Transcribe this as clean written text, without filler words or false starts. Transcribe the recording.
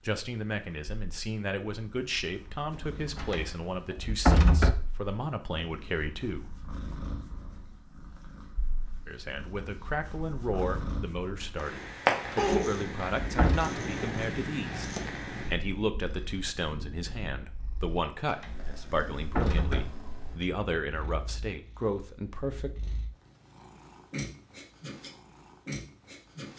Adjusting the mechanism and seeing that it was in good shape, Tom took his place in one of the 2 seats, for the monoplane would carry 2. And with a crackle and roar, the motor started. The Kimberly products are not to be compared to these. And he looked at the 2 stones in his hand, the one cut, sparkling brilliantly, the other in a rough state. Growth and perfect...